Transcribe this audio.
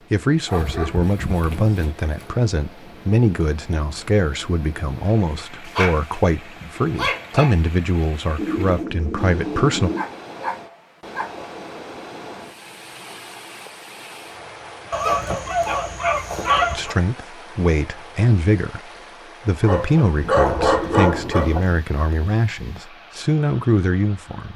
If resources were much more abundant than at present, many goods now scarce would become almost, or quite, free. Some individuals are corrupt in private personal. Strength, weight, and vigor. The Filipino recruits, thanks to the American Army rations, soon outgrew their uniforms.